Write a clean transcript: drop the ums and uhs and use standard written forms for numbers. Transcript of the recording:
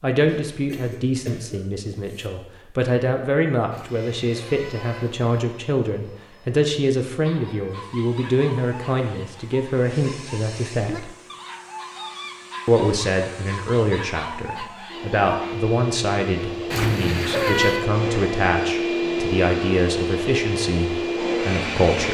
I don't dispute her decency, Mrs. Mitchell, but I doubt very much whether she is fit to have the charge of children, and as she is a friend of yours, you will be doing her a kindness to give her a hint to that effect. What was said in an earlier chapter about the one-sided meanings which have come to attach to the ideas of efficiency and of culture.